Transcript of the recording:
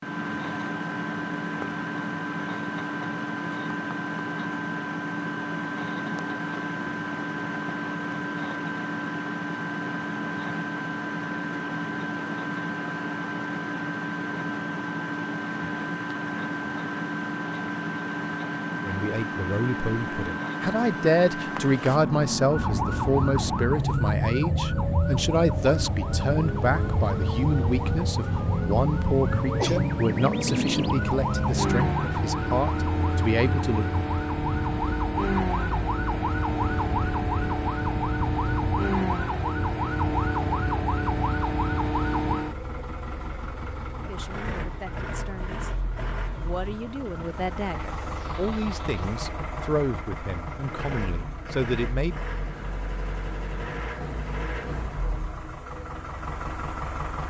We ate the roly-poly pudding. Had I dared to regard myself as the foremost spirit of my age? And should I thus be turned back by the human weakness of one poor creature who had not sufficiently collected the strength of his heart to be able to look fisherman with a Beckett sternness. What are you doing with that dagger? All these things throve with him uncommonly, so that it made